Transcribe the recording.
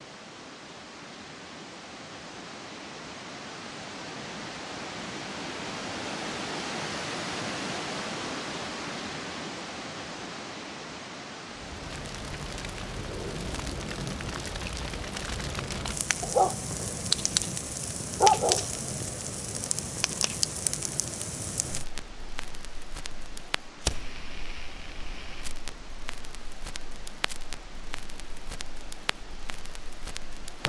(no speech)